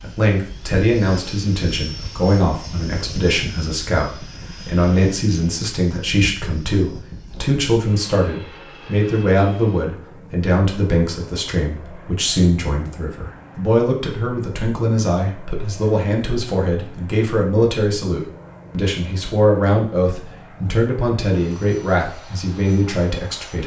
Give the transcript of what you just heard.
At length Teddy announced his intention of going off on an expedition as a scout, and on Nancy's insisting that she should come too, the two children started, made their way out of the wood, and down to the banks of the stream, which soon joined the river. The boy looked at her with a twinkle in his eye, put his little hand to his forehead, and gave her a military salute. In addition, he swore a round oath, and turned upon Teddy in great wrath as he vainly tried to extricate